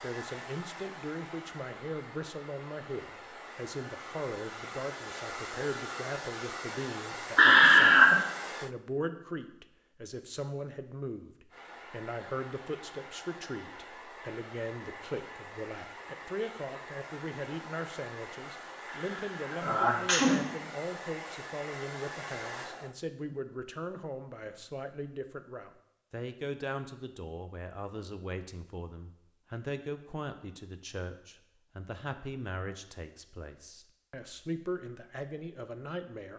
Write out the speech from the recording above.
There was an instant during which my hair bristled on my head, as in the horror of the darkness I prepared to grapple with the being at my side, when a board creaked as if someone had moved, and I heard the footsteps retreat, and again the click of the latch. At 3 o'clock, after we had eaten our sandwiches, Linton reluctantly abandoned all hopes of falling in with the hounds, and said we would return home by a slightly different route. They go down to the door where others are waiting for them, and they go quietly to the church, and the happy marriage takes place. A sleeper in the agony of a nightmare,